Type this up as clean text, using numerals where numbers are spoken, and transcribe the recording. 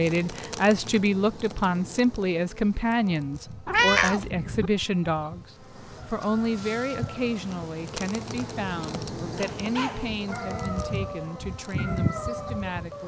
as to be looked upon simply as companions or as exhibition dogs, for only very occasionally can it be found that any pains have been taken to train them systematically